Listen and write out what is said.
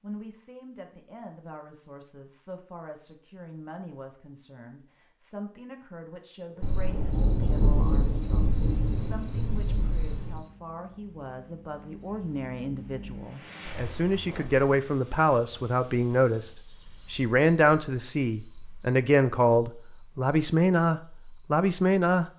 When we seemed at the end of our resources so far as securing money was concerned, something occurred which showed the greatness of Theodore Armstrong, something which proved how far he was above the ordinary individual. As soon as she could get away from the palace without being noticed, she ran down to the sea and again called, "Labismena, Labismena."